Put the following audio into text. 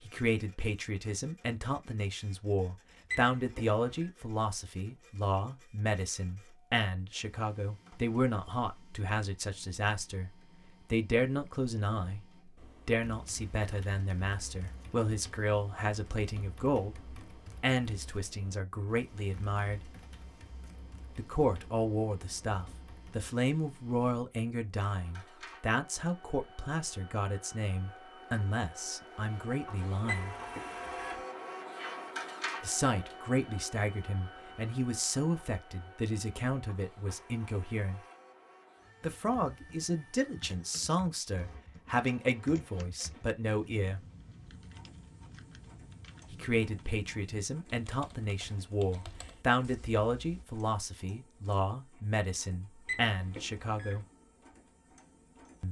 He created patriotism and taught the nation's war, founded theology, philosophy, law, medicine, and Chicago. They were not hot to hazard such disaster. They dared not close an eye, dare not see better than their master. Well, his grill has a plating of gold, and his twistings are greatly admired. The court all wore the stuff, the flame of royal anger dying. That's how court plaster got its name, unless I'm greatly lying. The sight greatly staggered him, and he was so affected that his account of it was incoherent. The frog is a diligent songster, having a good voice but no ear. He created patriotism and taught the nation's war, founded theology, philosophy, law, medicine, and Chicago.